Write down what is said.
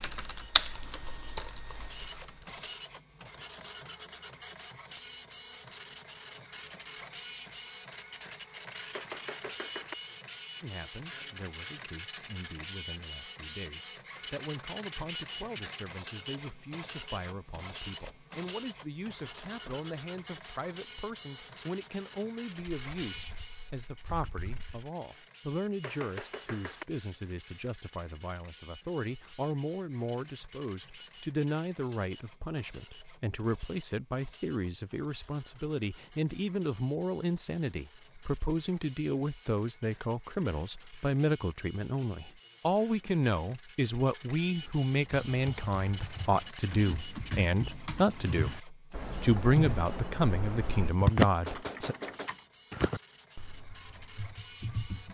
It happened, there was a truce, indeed, within the last few days, that when called upon to quell disturbances, they refused to fire upon the people. And what is the use of capital in the hands of private persons when it can only be of use as the property of all? The learned jurists, whose business it is to justify the violence of authority, are more and more disposed to deny the right of punishment, and to replace it by theories of irresponsibility and even of moral insanity, proposing to deal with those they call criminals by medical treatment only. All we can know is what we who make up mankind ought to do, and not to do, to bring about the coming of the kingdom of God.